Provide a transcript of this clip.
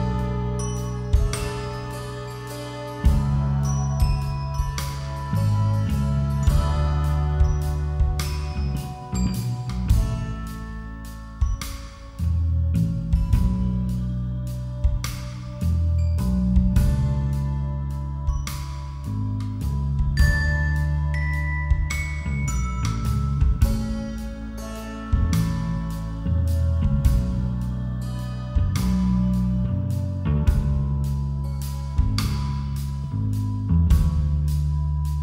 (no speech)